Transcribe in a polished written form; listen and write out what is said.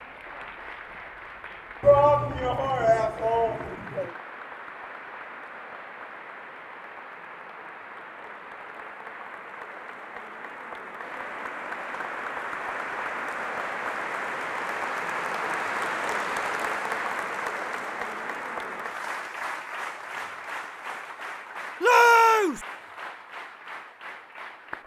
Problem your heart, asshole.